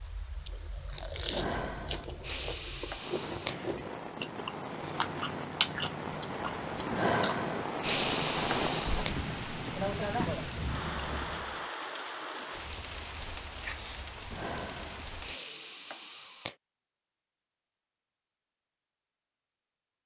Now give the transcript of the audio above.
(no speech)